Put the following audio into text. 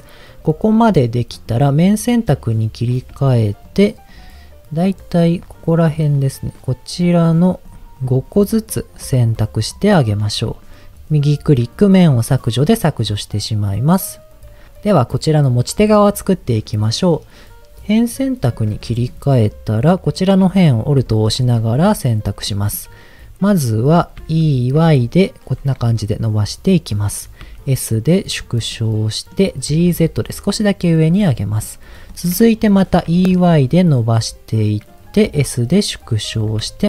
ここまでできたら面選択に切り替えて、だいたいここら辺ですね。こちらの5個ずつ選択してあげましょう。右クリック面を削除で削除してしまいます。ではこちらの持ち手側を作っていきましょう。辺選択に切り替えたら、こちらの辺を Alt を押しながら選択します。まずは EY でこんな感じで伸ばしていきます。S で縮小して GZ で少しだけ上に上げます。続いてまた EY で伸ばしていって S で縮小して